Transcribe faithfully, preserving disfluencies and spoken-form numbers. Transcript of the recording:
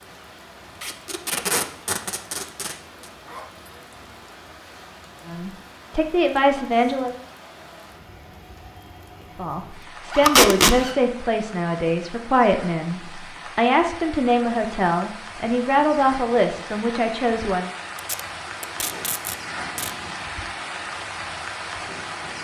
Um, take the advice of Angela. Well, Istanbul is no safe place nowadays for quiet men. I asked him to name a hotel, and he rattled off a list from which I chose one.